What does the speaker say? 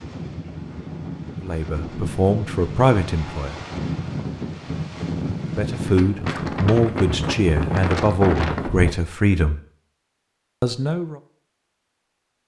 Labour performed for a private employer. Better food, more good cheer, and above all, greater freedom. There's no